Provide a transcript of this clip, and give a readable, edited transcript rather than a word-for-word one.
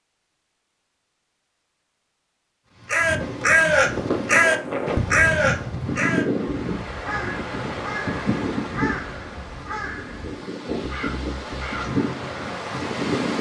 (no speech)